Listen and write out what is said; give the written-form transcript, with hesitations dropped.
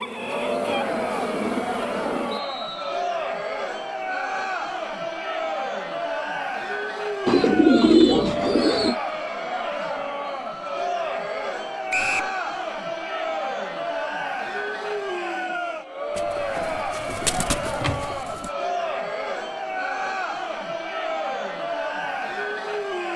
(no speech)